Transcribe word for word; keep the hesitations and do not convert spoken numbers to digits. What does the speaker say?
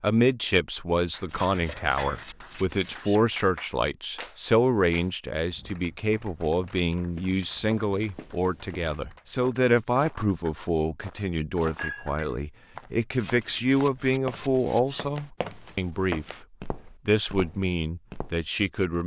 Amidships was the conning tower, with its four searchlights, so arranged as to be capable of being used singly or together. "So that if I prove a fool," continued Dorothy quietly, "it convicts you of being a fool also?" In brief, this would mean that she could